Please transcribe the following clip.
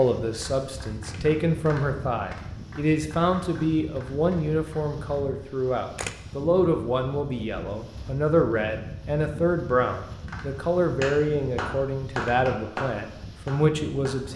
of this substance taken from her thigh. It is found to be of one uniform color throughout. The load of one will be yellow, another red, and a third brown, the color varying according to that of the plant from which it was obtained.